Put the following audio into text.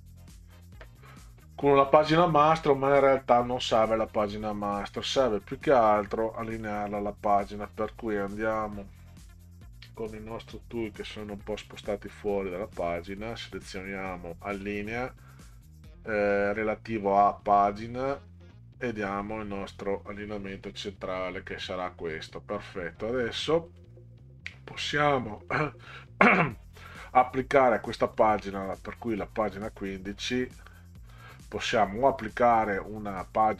con la pagina master, ma in realtà non serve la pagina master, serve più che altro allinearla alla pagina, per cui andiamo con i nostri tool che sono un po' spostati fuori dalla pagina, selezioniamo allinea relativo a pagina e diamo il nostro allineamento centrale, che sarà questo. Perfetto. Adesso possiamo applicare a questa pagina, per cui la pagina 15, possiamo applicare una